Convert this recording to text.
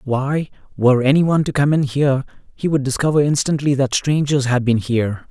Why, were anyone to come in here, he would discover instantly that strangers had been here.